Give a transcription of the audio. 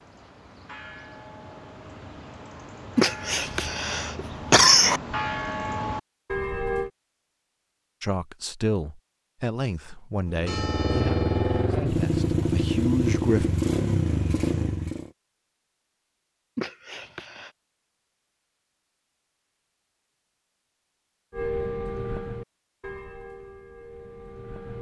Shock still. At length, one day, a huge griffin.